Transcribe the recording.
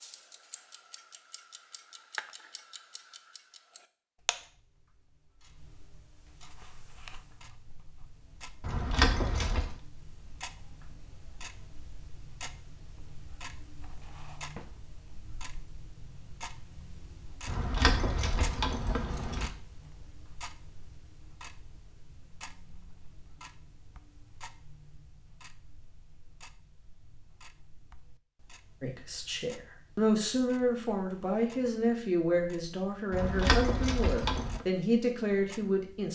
His chair. No sooner informed by his nephew where his daughter and her husband were, than he declared he would